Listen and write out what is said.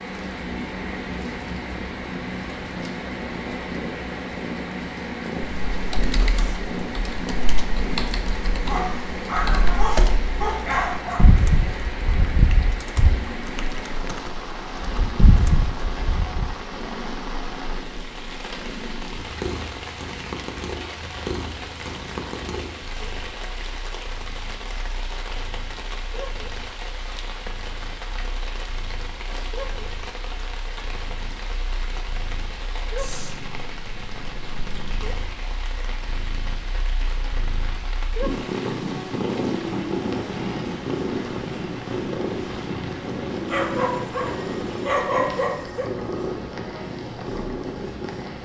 (no speech)